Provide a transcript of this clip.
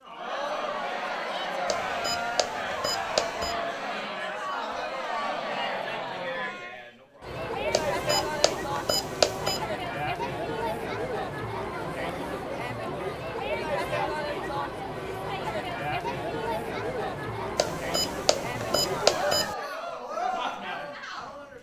(no speech)